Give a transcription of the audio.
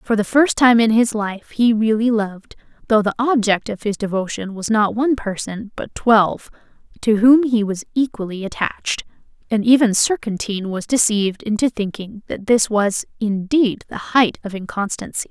For the first time in his life, he really loved, though the object of his devotion was not one person, but 12, to whom he was equally attached. And even Surcantine was deceived into thinking that this was indeed the height of inconstancy.